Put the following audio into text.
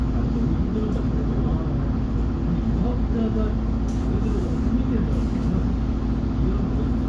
(no speech)